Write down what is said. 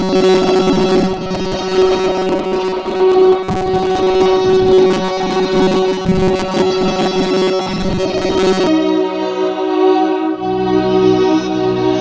(no speech)